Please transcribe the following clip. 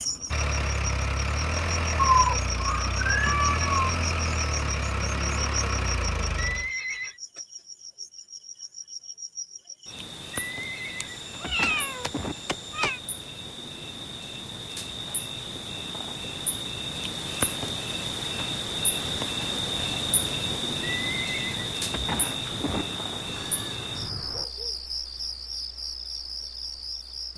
(no speech)